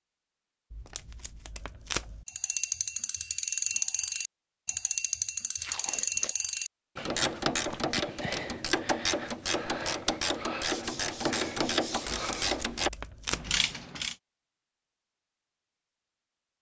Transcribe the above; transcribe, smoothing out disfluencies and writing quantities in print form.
(no speech)